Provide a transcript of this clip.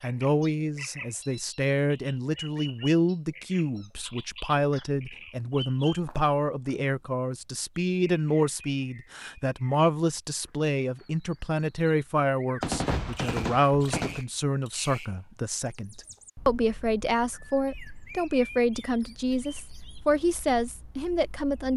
and always, as they stared and literally willed the cubes which piloted and were the motive power of the air cars to speed and more speed, that marvelous display of interplanetary fireworks which had aroused the concern of Sarka II. Don't be afraid to ask for it. Don't be afraid to come to Jesus, for he says, "Him that cometh unto